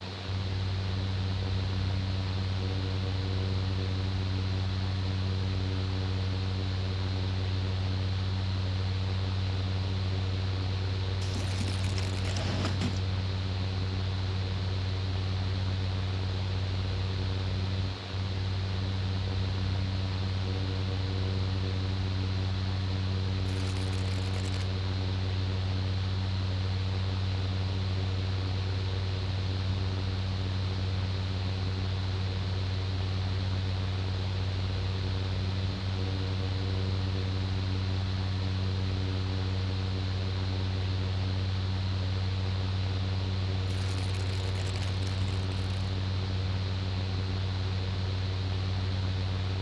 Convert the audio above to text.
(no speech)